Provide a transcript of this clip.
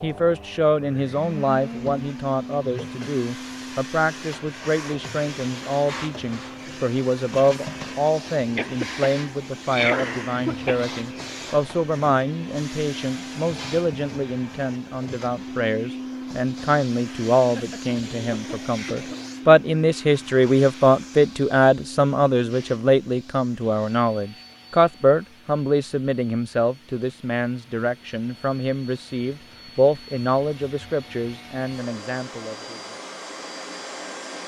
He first showed in his own life what he taught others to do, a practice which greatly strengthens all teaching, for he was above all things inflamed with the fire of divine charity, of sober mind and patient, most diligently intent on devout prayers, and kindly to all that came to him for comfort. But in this history we have thought fit to add some others which have lately come to our knowledge. Cuthbert, humbly submitting himself to this man's direction, from him received both a knowledge of the Scriptures and an example of his